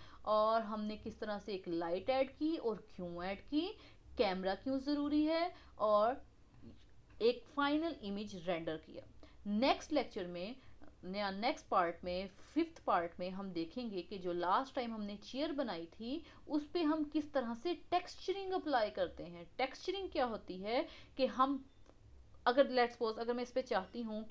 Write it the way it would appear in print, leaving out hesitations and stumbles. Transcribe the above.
और हमने किस तरह से एक लाइट ऐड की और क्यों ऐड की, कैमरा क्यों ज़रूरी है, और एक फाइनल इमेज रेंडर किया। नेक्स्ट लेक्चर में नेक्स्ट पार्ट में 5th पार्ट में हम देखेंगे कि जो लास्ट टाइम हमने चेयर बनाई थी उस पे हम किस तरह से टेक्सचरिंग अप्लाई करते हैं। टेक्सचरिंग क्या होती है कि हम अगर लेट्स सपोज अगर मैं इस पे चाहती हूँ